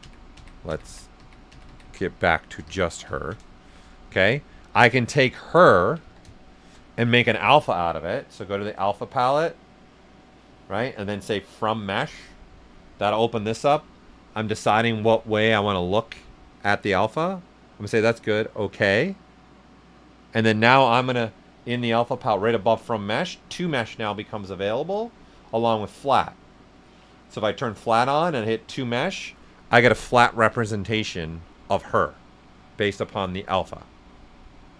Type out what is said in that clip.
Let's get back to just her. Okay. I can take her and make an alpha out of it. So go to the alpha palette, right? And then say from mesh. That'll open this up. I'm deciding what way I want to look at the alpha. I'm going to say that's good. Okay. And then now I'm going to, in the alpha palette right above from mesh, to mesh now becomes available along with flat. So if I turn flat on and hit to mesh, I get a flat representation of her based upon the alpha.